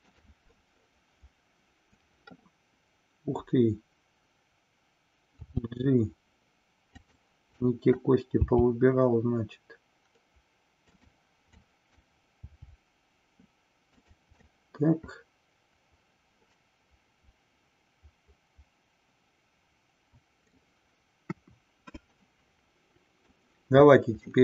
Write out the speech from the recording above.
Ух ты! Джи. Не те кости повыбирал, значит. Так. Давайте теперь